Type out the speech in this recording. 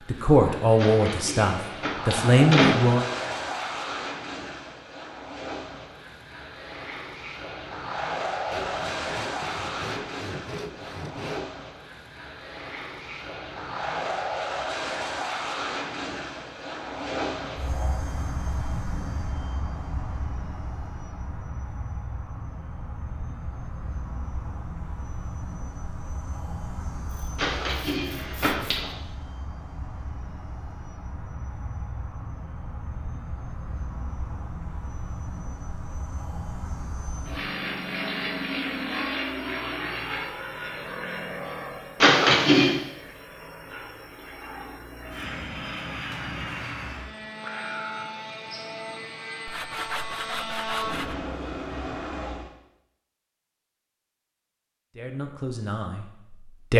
The court all wore the staff, the flame roared. Dared not close an eye.